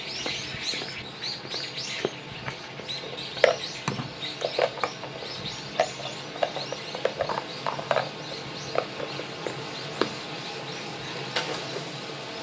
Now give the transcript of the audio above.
(no speech)